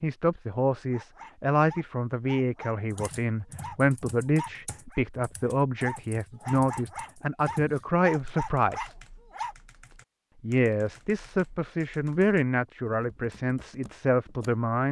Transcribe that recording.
He stopped the horses, alighted from the vehicle he was in, went to the ditch, picked up the object he had noticed, and uttered a cry of surprise. Yes, this supposition very naturally presents itself to the mind.